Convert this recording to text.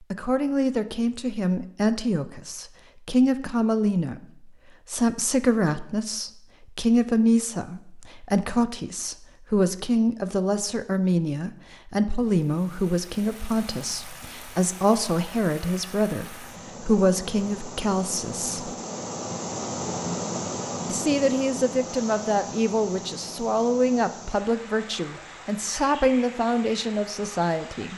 Accordingly, there came to him Antiochus, king of Camalina, Sampsigeratnus, king of Emesa, and Cotys, who was king of the Lesser Armenia, and Polemo, who was king of Pontus, as also Herod his brother, who was king of Chalcis. See that he is a victim of that evil which is swallowing up public virtue and sapping the foundation of society.